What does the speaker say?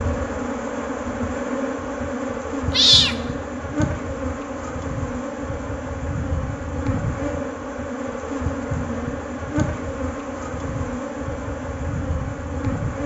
(no speech)